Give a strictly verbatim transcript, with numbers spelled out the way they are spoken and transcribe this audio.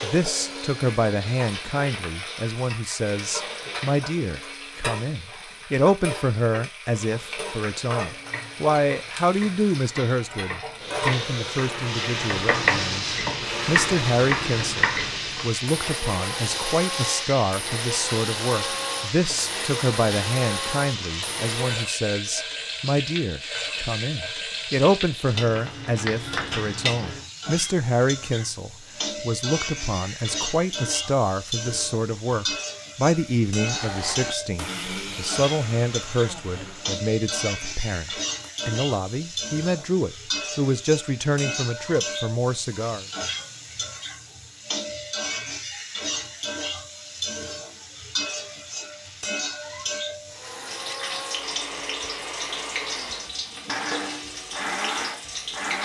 This took her by the hand kindly, as one who says, "My dear, come in." It opened for her as if for its own. "Why, how do you do, Mister Hurstwood?" came from the first individual recognized. Mister Harry Kinser was looked upon as quite a star for this sort of work. This took her by the hand kindly, as one who says, "My dear, come in." It opened for her as if for its own. Mister Harry Kinsell was looked upon as quite a star for this sort of work. By the evening of the sixteenth, the subtle hand of Hurstwood had made itself apparent. In the lobby, he met Druitt, who was just returning from a trip for more cigars.